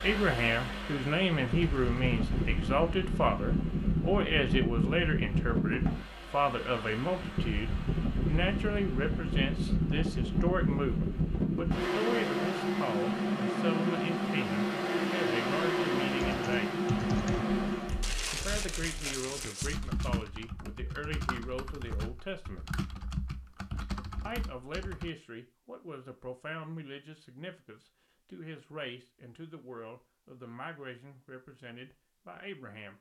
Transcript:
Abraham, whose name in Hebrew means exalted father, or as it was later interpreted, father of a multitude, naturally represents this historic movement, but the story of this call and settlement in Canaan has a larger meaning and value. Compare the Greek heroes of Greek mythology with the early heroes of the Old Testament. In light of later history, what was the profound religious significance to his race and to the world of the migration represented by Abraham?